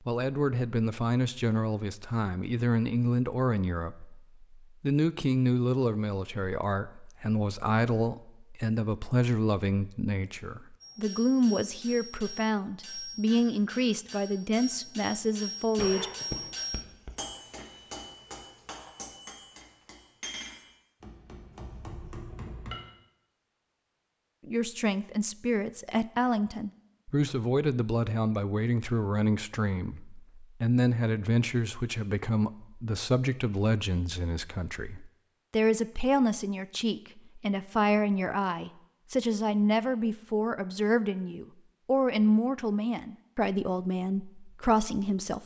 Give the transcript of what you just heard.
while Edward had been the finest general of his time, either in England or in Europe. The new king knew little of military art and was idle and of a pleasure-loving nature. The gloom was here profound, being increased by the dense masses of foliage. Your strength and spirits at Allington. Bruce avoided the bloodhound by wading through a running stream, and then had adventures which have become the subject of legends in his country. There is a paleness in your cheek and a fire in your eye, such as I never before observed in you, or in mortal man, cried the old man, crossing himself